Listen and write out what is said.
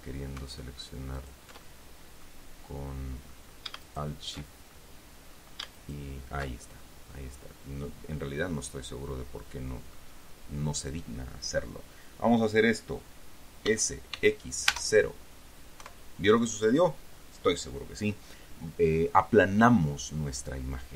queriendo seleccionar con Alt Shift y ahí está. No, en realidad no estoy seguro de por qué no se digna hacerlo. Vamos a hacer esto. SX0. ¿Vieron lo que sucedió? Estoy seguro que sí. Aplanamos nuestra imagen.